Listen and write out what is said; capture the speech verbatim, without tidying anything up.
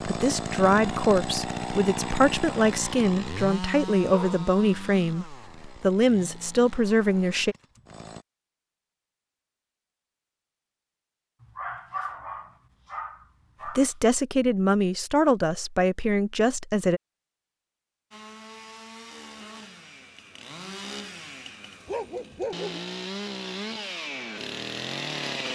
But this dried corpse, with its parchment-like skin drawn tightly over the bony frame, the limbs still preserving their shape. This desiccated mummy startled us by appearing just as it